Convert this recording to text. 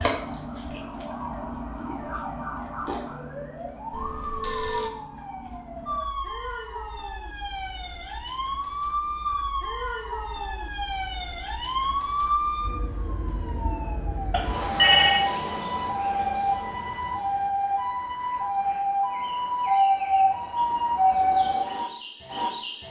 (no speech)